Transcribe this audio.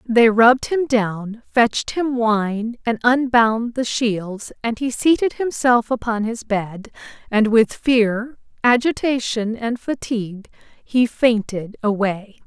They rubbed him down, fetched him wine, and unbound the shields, and he seated himself upon his bed, and with fear, agitation, and fatigue, he fainted away.